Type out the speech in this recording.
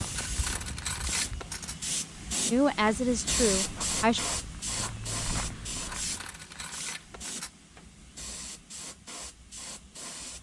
As it is true, I